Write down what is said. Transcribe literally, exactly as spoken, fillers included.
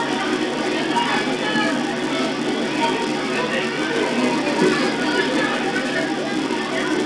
(no speech)